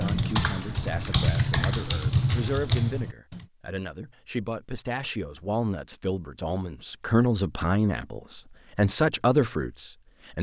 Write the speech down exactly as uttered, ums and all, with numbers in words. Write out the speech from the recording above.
found cucumbers, sassafras, and other herbs preserved in vinegar. At another, she bought pistachios, walnuts, filberts, almonds, kernels of pineapples, and such other fruits, and